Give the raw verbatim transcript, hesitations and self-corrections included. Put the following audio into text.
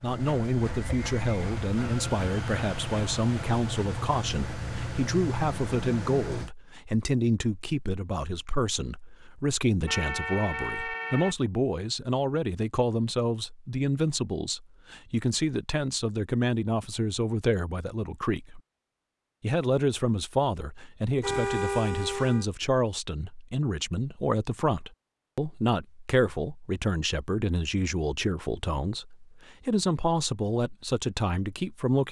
Not knowing what the future held and inspired perhaps by some counsel of caution, he drew half of it in gold, intending to keep it about his person, risking the chance of robbery. They're mostly boys, and already they call themselves the Invincibles. You can see the tents of their commanding officers over there by that little creek. He had letters from his father, and he expected to find his friends of Charleston in Richmond or at the front. "Not careful," returned Shepard in his usual cheerful tones. "It is impossible at such a time to keep from looking